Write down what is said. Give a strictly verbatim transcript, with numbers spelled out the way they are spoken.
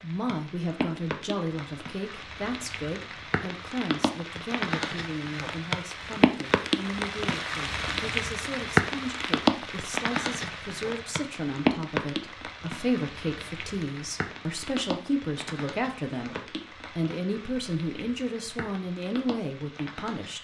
My, we have got a jolly lot of cake. That's good. And Clarence looked very appealingly at the nice plum cake and the Madeira cake. It is a sort of sponge cake with slices of preserved citron on top of it. A favorite cake for teas, or special keepers to look after them. And any person who injured a swan in any way would be punished.